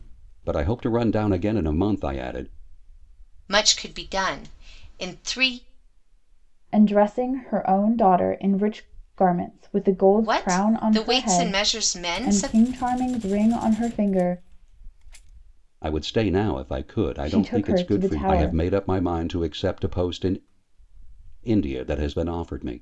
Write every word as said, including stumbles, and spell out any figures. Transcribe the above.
"But I hope to run down again in a month," I added. "Much could be done. In three—" And dressing her own daughter in rich garments, with the gold what? crown on the her weights head, and measures men, and sub- King Charming's ring on her finger, I would stay now if I could. I don't think it's good for you. I have made up my mind to accept a post in India that has been offered me.